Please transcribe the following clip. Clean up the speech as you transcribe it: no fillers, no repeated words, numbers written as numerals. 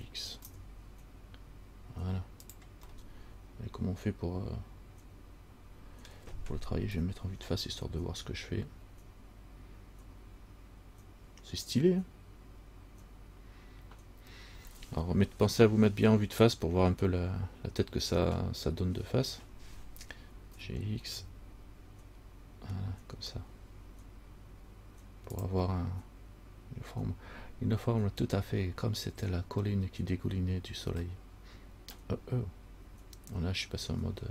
X. Voilà. Et comment on fait pour le travailler? Je vais me mettre en vue de face histoire de voir ce que je fais. C'est stylé, hein. Alors pensez à vous mettre bien en vue de face pour voir un peu la tête que ça donne de face. GX, voilà, comme ça, pour avoir une forme tout à fait comme c'était la colline qui dégoulinait du soleil. Oh. Là je suis passé en mode